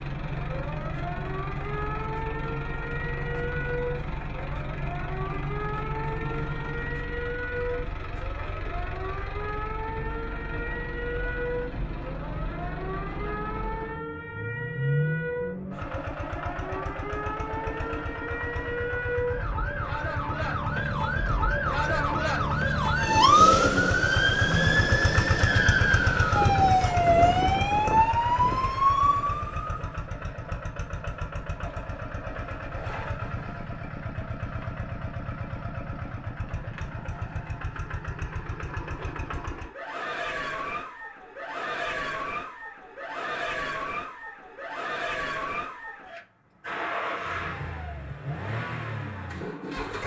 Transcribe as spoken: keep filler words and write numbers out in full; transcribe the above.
(no speech)